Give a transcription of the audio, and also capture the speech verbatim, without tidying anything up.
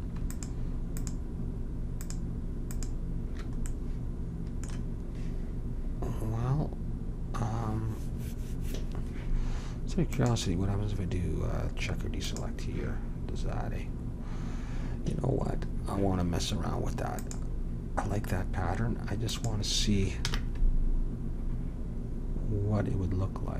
Well, um, just out of curiosity, what happens if I do uh, check or deselect here? Does that, eh? You know what? I want to mess around with that. I like that pattern. I just want to see what it would look like.